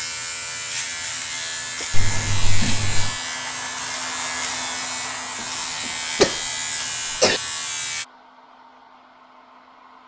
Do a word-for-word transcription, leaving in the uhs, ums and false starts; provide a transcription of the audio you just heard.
(no speech)